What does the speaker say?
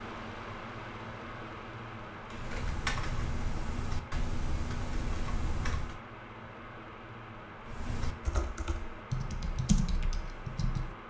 (no speech)